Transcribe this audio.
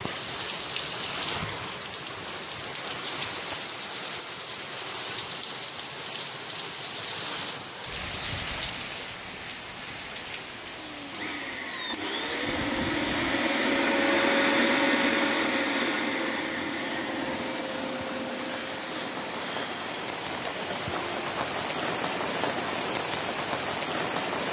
(no speech)